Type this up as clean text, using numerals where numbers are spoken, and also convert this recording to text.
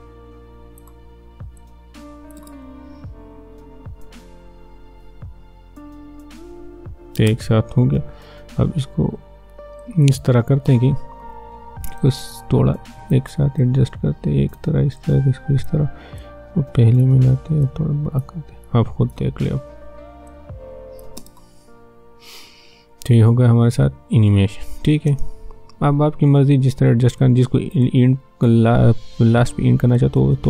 तो एक साथ हो गया। अब इसको इस तरह करते हैं कि बस थोड़ा एक साथ एडजस्ट करते हैं, एक तरह इस तरह, इसको इस तरह वो पहले मिलाते हैं, थोड़ा बड़ा करते हैं। आप खुद देख ले। अब तो ये हो गया हमारे साथ एनिमेशन। ठीक है, अब आपकी मर्जी जिस तरह एडजस्ट करना, जिसको इंड लास्ट पे इंड करना चाहते हो तो